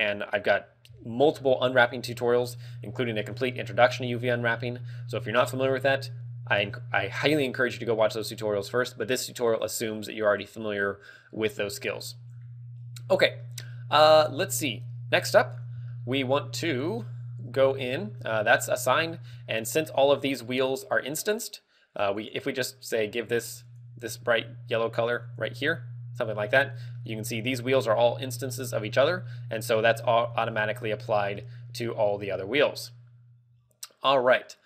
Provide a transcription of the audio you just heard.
and I've got multiple unwrapping tutorials, including a complete introduction to UV unwrapping. So if you're not familiar with that, I highly encourage you to go watch those tutorials first, but this tutorial assumes that you're already familiar with those skills. Okay, let's see. Next up, we want to go in, that's assigned, and since all of these wheels are instanced, if we just say give this bright yellow color right here, something like that, you can see these wheels are all instances of each other, and so that's all automatically applied to all the other wheels. All right,